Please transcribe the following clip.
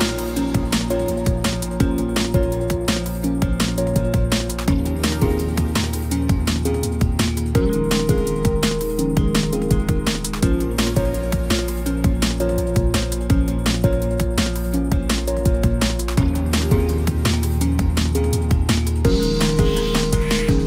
(no speech)